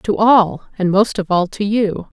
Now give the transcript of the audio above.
to all, and most of all to you.